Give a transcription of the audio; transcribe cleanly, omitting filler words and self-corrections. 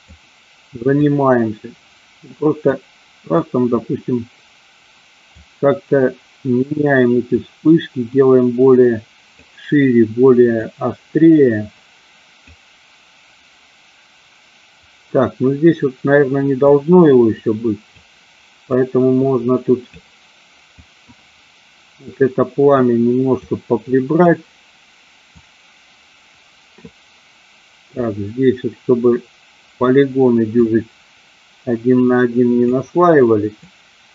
занимаемся. Просто там, допустим, как-то меняем эти вспышки, делаем более шире, более острее. Так, ну здесь вот, наверное, не должно его еще быть. Поэтому можно тут вот это пламя немножко поприбрать. Так, здесь вот, чтобы полигоны дюжить один на один не наслаивались,